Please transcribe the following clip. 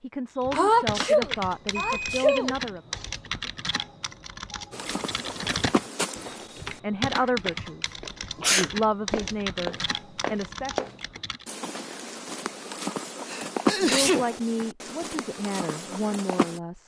He consoled himself with the thought that he fulfilled another of them, and had other virtues, love of his neighbor, and especially. Girls like me, what does it matter, one more or less?